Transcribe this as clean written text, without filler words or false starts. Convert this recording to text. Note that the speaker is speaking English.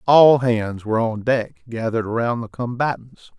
All hands were on deck, gathered around the combatants.